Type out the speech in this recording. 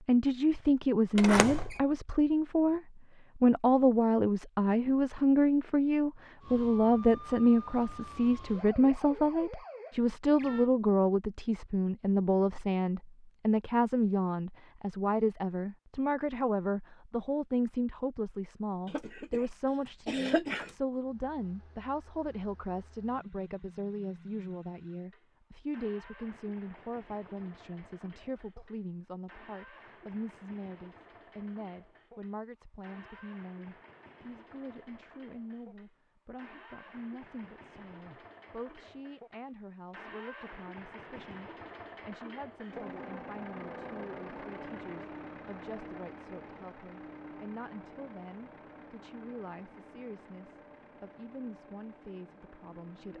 And did you think it was Ned I was pleading for, when all the while it was I who was hungering for you, with a love that sent me across the seas to rid myself of it?" She was still the little girl with the teaspoon and the bowl of sand, and the chasm yawned as wide as ever. To Margaret, however, the whole thing seemed hopelessly small. There was so much to do, so little done. The household at Hillcrest did not break up as early as usual that year. A few days were consumed in horrified remonstrances and tearful pleadings on the part of Mrs. Meredith and Ned when Margaret's plans became known. "He is good and true and noble, but I have brought him nothing but sorrow." Both she and her house were looked upon with suspicion, and she had some trouble in finding the 2 or 3 teachers of just the right sort to help her, and not until then did she realize the seriousness of even this one phase of the problem she had